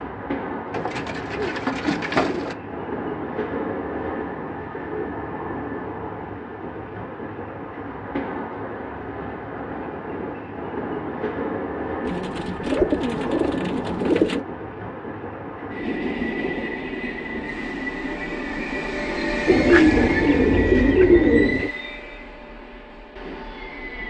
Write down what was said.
(no speech)